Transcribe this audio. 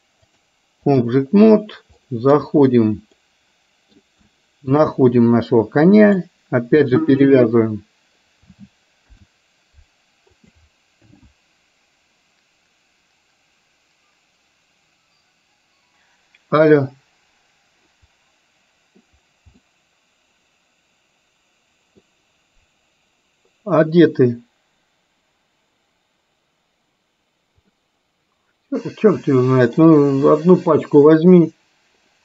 Object Mode. Заходим. Находим нашего коня. Опять же перевязываем. Алло. А где ты? Черт его знает. Ну, одну пачку возьми.